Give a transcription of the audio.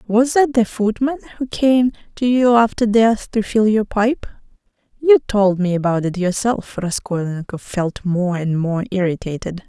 Was that the footman who came to you after death to fill your pipe? You told me about it yourself. Raskolnikov felt more and more irritated.